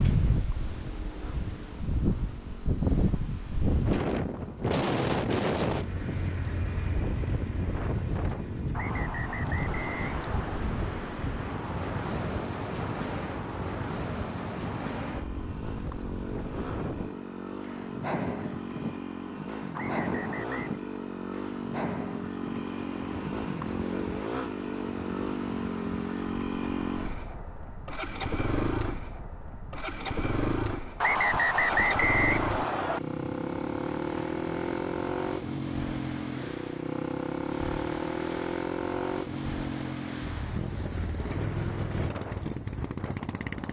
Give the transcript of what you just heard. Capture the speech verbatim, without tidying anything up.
(no speech)